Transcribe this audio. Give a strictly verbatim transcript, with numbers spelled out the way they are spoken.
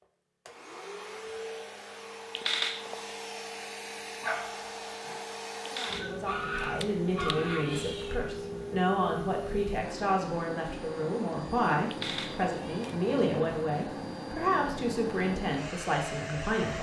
I didn't get the reason first. No, on what pretext Osborne left the room, or why. Presently, Amelia went away, perhaps to superintend the slicing of the pineapple.